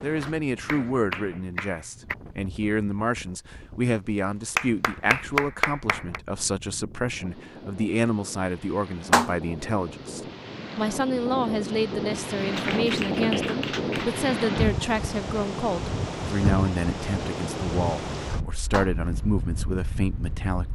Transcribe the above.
There is many a true word written in jest, and here in the Martians we have beyond dispute the actual accomplishment of such a suppression of the animal side of the organism by the intelligence. My son-in-law has laid the necessary information against them, but says that their tracks have grown cold. Every now and then it tapped against the wall, or started on its movements with a faint metallic